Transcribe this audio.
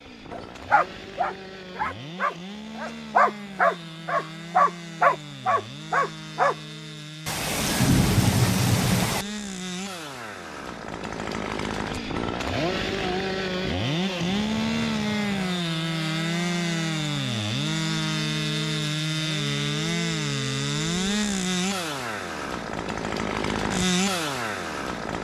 (no speech)